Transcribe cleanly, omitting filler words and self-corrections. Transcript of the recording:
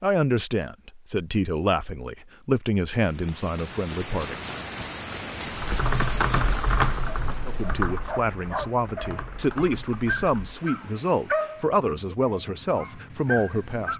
"I understand," said Tito laughingly, lifting his hand in sign of friendly parting. To with flattering suavity. This at least would be some sweet result, for others as well as herself, from all her past